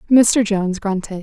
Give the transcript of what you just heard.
Mr. Jones grunted.